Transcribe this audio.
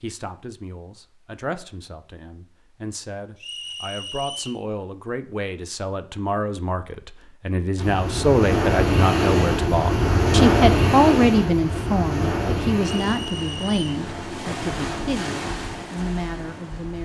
He stopped his mules, addressed himself to him, and said, "I have brought some oil a great way to sell at tomorrow's market, and it is now so late that I do not know where to lodge." She had already been informed that he was not to be blamed, but to be pitied in the matter of the marriage.